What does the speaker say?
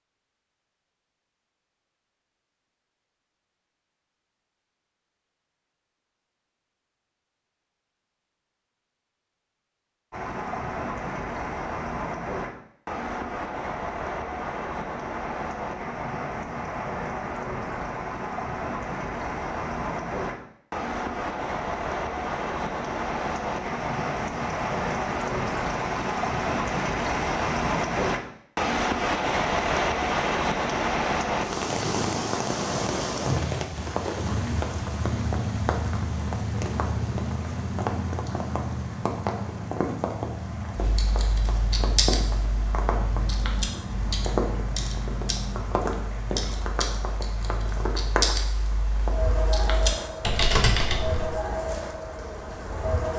(no speech)